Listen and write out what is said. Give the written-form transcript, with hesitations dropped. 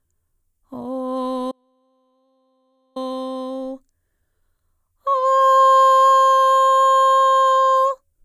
(no speech)